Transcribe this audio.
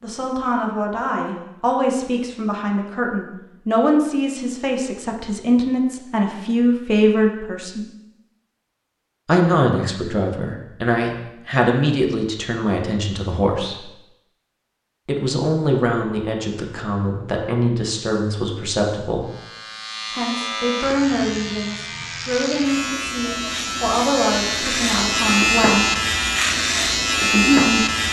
The Sultan of Wadai always speaks from behind the curtain. No one sees his face except his intimates and a few favored persons. I'm not an expert driver, and I had immediately to turn my attention to the horse. It was only round the edge of the common that any disturbance was perceptible. Hence, they burned their legions, rode into the sea, while the light took them out upon the land.